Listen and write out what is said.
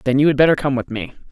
then you had better come with me.